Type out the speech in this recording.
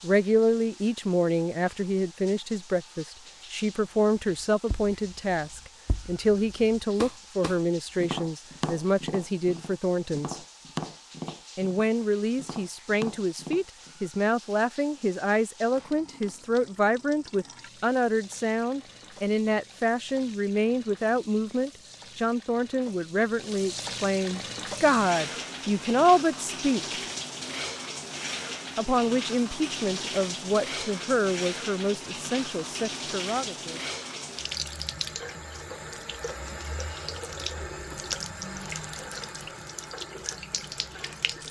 Regularly each morning after he had finished his breakfast, she performed her self-appointed task, until he came to look for her ministrations as much as he did for Thornton's. And when released, he sprang to his feet, his mouth laughing, his eyes eloquent, his throat vibrant with unuttered sound, and in that fashion remained without movement. John Thornton would reverently exclaim, "God, you can all but speak," upon which impeachment of what to her was her most essential sex prerogative.